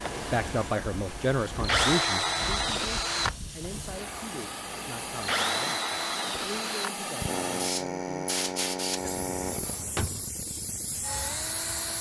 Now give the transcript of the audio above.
backed up by her most generous contributions. And inside of 2 weeks, not counting the